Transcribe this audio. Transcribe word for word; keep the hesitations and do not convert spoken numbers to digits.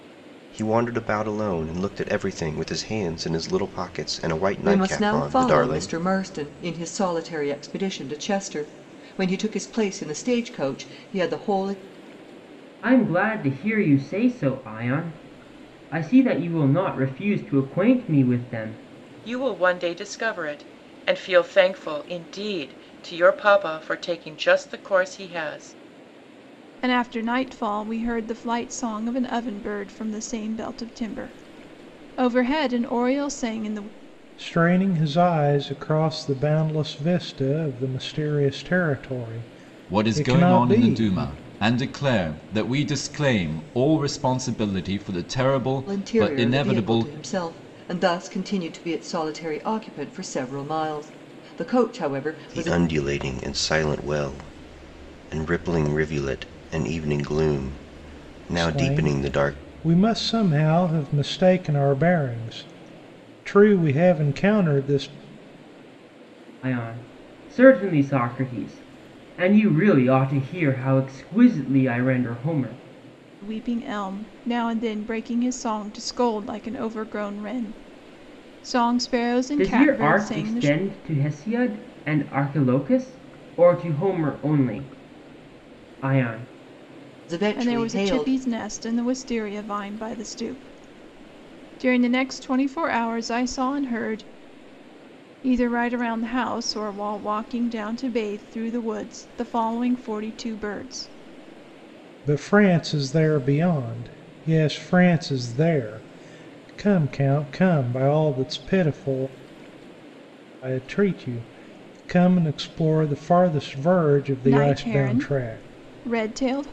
He wandered about alone and looked at everything with his hands in his little pockets and a white nightcap on. We must now follow Mister Marston in his solitary expedition to Chester. When he took his place in the stage coach, he had the whole... I'm glad to hear you say so, Ion. I see that you will not refuse to acquaint me with them. You will one day discover it, and feel thankful indeed to your papa for taking just the course he has. And after nightfall we heard the flight song of an oven bird from the same belt of timber. Overhead an oriole sang in the... straining his eyes across the boundless vista of the mysterious territory. What is going on in the Duma, and declare that we disclaim all responsibility for the terrible but inevitable... to himself, and thus continued to be its solitary occupant for several miles. The coach, however, was... the undulating and silent well, and rippling rivulet, and evening gloom, now Explain. deepening the dark. We must somehow have mistaken our bearings. True, we have encountered this... Ion. Certainly, Socrates. And you really ought to hear how exquisitely I render Homer. Weeping elm, now and then breaking his song to scold like an overgrown wren. Song sparrows and catbirds sang the... Does your art extend to Hesiod and Archilochus, or to Homer only? Ion. And there was a chippy's nest in the wisteria vine by the stoop. During the next twenty-four hours I saw and heard, either right around the house or while walking down to bathe through the woods, the following forty-two birds. But France is there beyond. Yes, France is there. Come, Count, come, by all that's pitiful, I entreat you, come and explore the farthest verge of the icebound track. Red-tailed